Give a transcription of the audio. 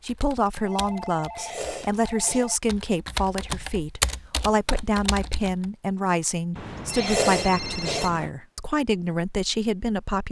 She pulled off her long gloves and let her sealskin cape fall at her feet, while I put down my pen and, rising, stood with my back to the fire. Quite ignorant that she had been a popular